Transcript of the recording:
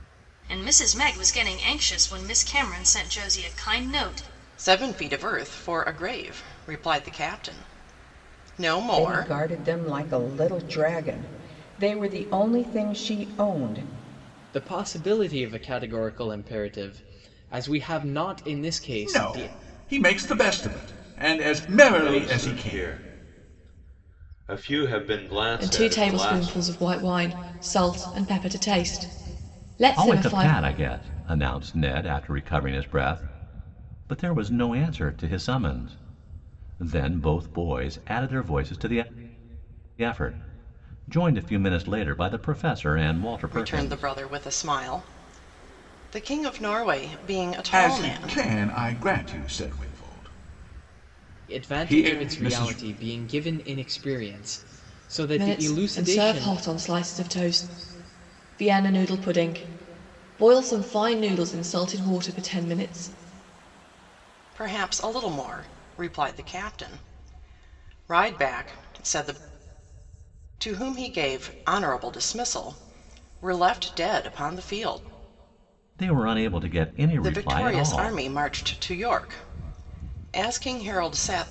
And Mrs. Meg was getting anxious when Miss Cameron sent Josie a kind note. 7 feet of earth for a grave, replied the captain. No more. Betty guarded them like a little dragon. They were the only things she owned. The possibility of a categorical imperative, as we have not in this case. No, he makes the best of it, and as merrily as he can. A few have been glanced at. And 2 tablespoonfuls of white wine, salt and pepper to taste. I'll wait to Pat, I guess, announced Ned after recovering his breath. But there was no answer to his summons. Then both boys added their voices to the effort, joined a few minutes later by the professor and Walter Perkins. Returned the brother with a smile. The King of Norway being a tall man. As you can, I grant you, said Wingfold. The advantage of its reality being given in experience, so that the elucidation... And serve hot on slices of toast. Vienna noodle pudding. Boil some fine noodles in salted water for 10 minutes. Perhaps a little more, replied the captain. Ride back, said the to whom he gave honorable dismissal, were left dead upon the field. They were unable to get any reply at all. The victorious army marched to York. As King Harold sat